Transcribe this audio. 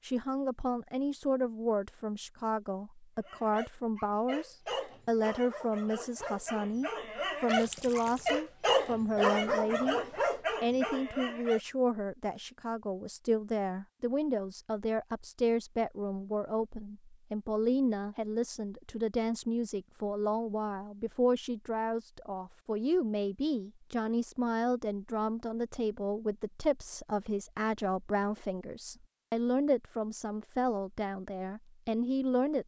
She hung upon any sort of word from Chicago, a card from Bowers, a letter from Mrs. Harsanyi, from Mr. Lawson, from her landlady, anything to reassure her that Chicago was still there. The windows of their upstairs bedroom were open, and Paulina had listened to the dance music for a long while before she drowsed off. "For you, maybe." Johnny smiled and drummed on the table with the tips of his agile brown fingers. "I learned it from some fellow down there, and he learned it